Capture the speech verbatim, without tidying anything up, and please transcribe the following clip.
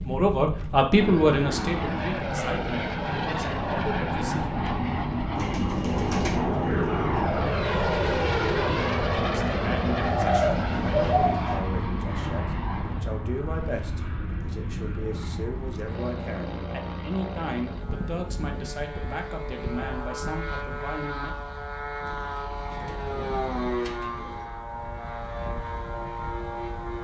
Moreover, uh, people were in a state of great excitement because the order had received was commanding their possession. I'll read it, Ashek, but I'll do my best, as it shall be as soon as ever I can. At any time, the Turks might decide to back up their demand by some type of violent method.